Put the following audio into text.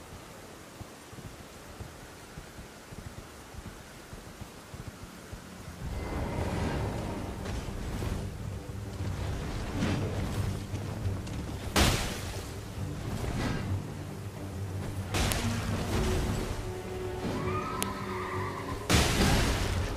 (no speech)